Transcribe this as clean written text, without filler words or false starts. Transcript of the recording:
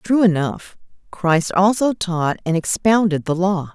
True enough, Christ also taught and expounded the law.